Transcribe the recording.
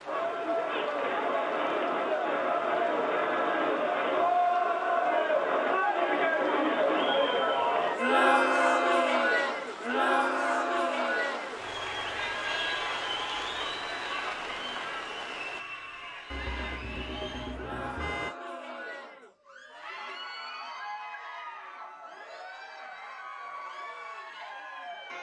(no speech)